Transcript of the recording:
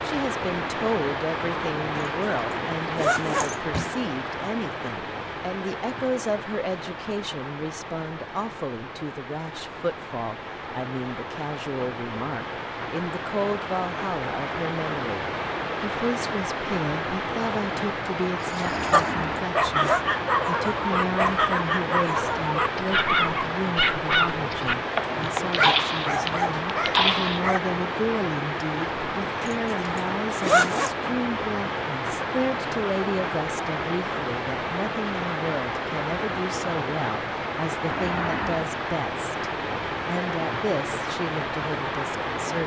She has been told everything in the world and has never perceived anything, and the echoes of her education respond awfully to the rash footfall, the casual remark, in the cold Valhalla of her memory. Her face was pale, but that I took to be its natural complexion. I took my arm from her waist and groped about the room for the water jug. I saw that she was young, little more than a girl indeed, with hair and eyes of an extreme blackness. Declared to Lady Augusta briefly that nothing in the world can ever do so well as the thing that does best, and at this she looked a little disconcerted.